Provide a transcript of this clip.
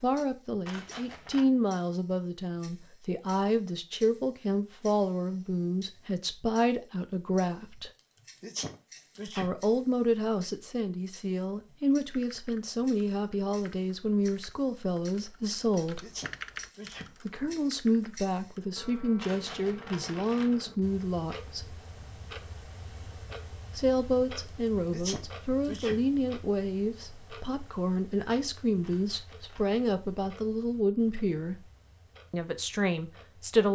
Far up the lake, 18 miles above the town, the eye of this cheerful camp follower of Boone's had spied out a graft. Our old moated house at Sandyseal, in which we have spent so many happy holidays when we were schoolfellows, is sold. The Colonel smoothed back with a sweeping gesture his long, smooth locks. Sailboats and rowboats furrowed the lenient waves. Popcorn and ice cream booths sprang up about the little wooden pier. Of its stream stood a